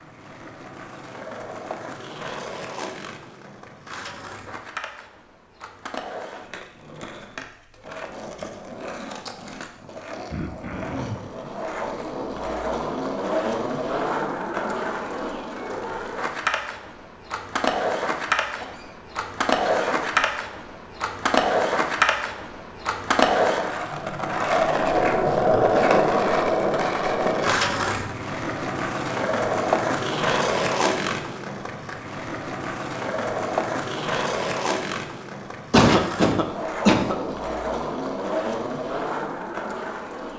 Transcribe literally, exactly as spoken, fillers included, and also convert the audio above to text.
(no speech)